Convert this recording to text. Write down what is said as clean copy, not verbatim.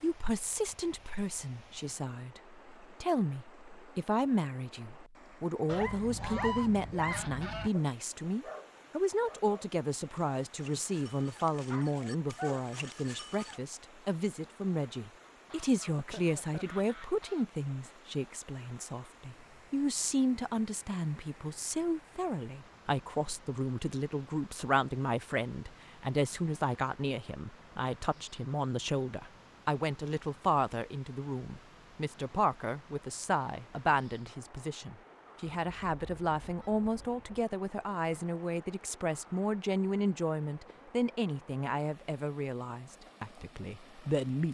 You persistent person, she sighed. Tell me, if I married you, would all those people we met last night be nice to me? I was not altogether surprised to receive on the following morning, before I had finished breakfast, a visit from Reggie. It is your clear-sighted way of putting things, she explained softly. You seem to understand people so thoroughly. I crossed the room to the little group surrounding my friend, and as soon as I got near him, I touched him on the shoulder. I went a little farther into the room. Mr. Parker, with a sigh, abandoned his position. She had a habit of laughing almost altogether with her eyes in a way that expressed more genuine enjoyment than anything I have ever realized. Practically, than me.